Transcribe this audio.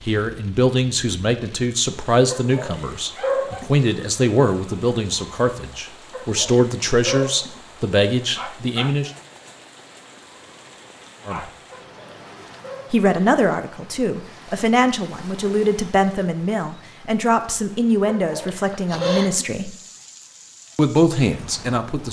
here in buildings whose magnitude surprised the newcomers, acquainted as they were with the buildings of Carthage, were stored the treasures, the baggage, the ammunition. He read another article, too, a financial one which alluded to Bentham and Mill, and dropped some innuendos reflecting on the ministry. With both hands, and I put the